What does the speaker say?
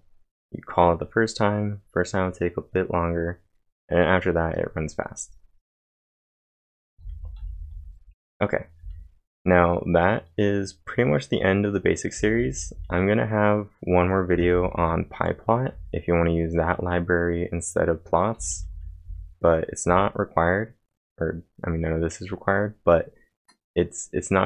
You call it the first time will take a bit longer, and then after that it runs fast. Okay, now that is pretty much the end of the basic series. I'm going to have one more video on PyPlot if you want to use that library instead of plots, but it's not required, or I mean none of this is required, but it's not